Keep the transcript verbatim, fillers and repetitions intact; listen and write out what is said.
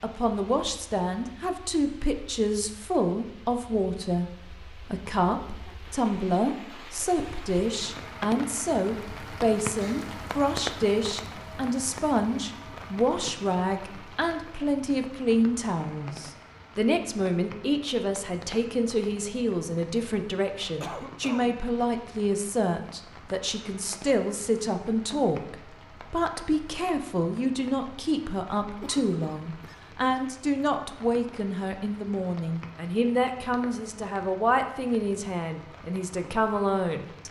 Upon the washstand have two pitchers full of water, a cup, tumbler, soap dish and soap, basin, brush dish and a sponge, wash rag and plenty of clean towels. The next moment each of us had taken to his heels in a different direction. She may politely assert that she can still sit up and talk. But be careful you do not keep her up too long, and do not waken her in the morning. And him that comes is to have a white thing in his hand, and he's to come alone.